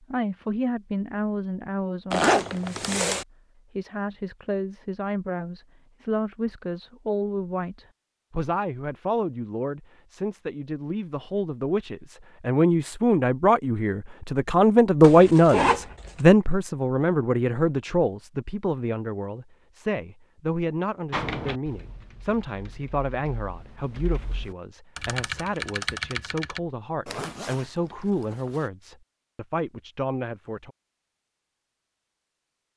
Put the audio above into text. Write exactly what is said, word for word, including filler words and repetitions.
Aye, for he had been hours and hours on foot in the snow. His hat, his clothes, his eyebrows, his large whiskers, all were white. "'Twas I who had followed you, lord, since that you did leave the hold of the witches, and when you swooned I brought you here, to the convent of the White Nuns." Then Percival remembered what he had heard the trolls, the people of the underworld, say, though he had not understood their meaning. Sometimes he thought of Angharad, how beautiful she was, and how sad it was that she had so cold a heart, and was so cruel in her words. The fight which Domna had foretold